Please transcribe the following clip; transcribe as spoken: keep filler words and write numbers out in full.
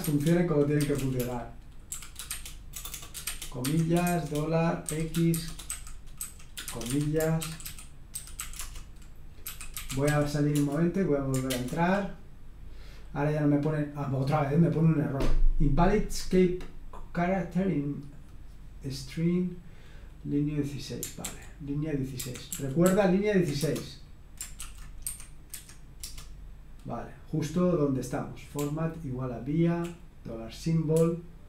funcionen como tienen que funcionar. Comillas, dólar, X, comillas. Voy a salir un momento y voy a volver a entrar. Ahora ya no me pone, ah, otra vez me pone un error. Invalid escape character in string línea dieciséis, vale, línea dieciséis. Recuerda línea dieciséis. Vale, justo donde estamos. Format igual a vía, dólar symbol.